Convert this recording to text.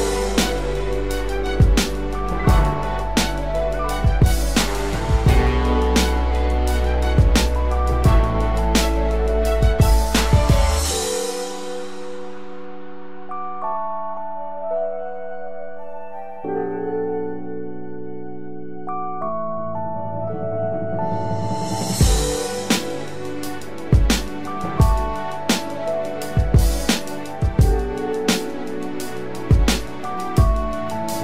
(no speech)